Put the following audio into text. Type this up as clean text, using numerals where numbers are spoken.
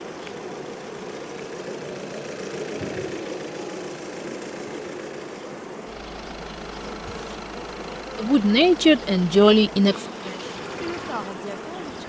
Good-natured and jolly in expression.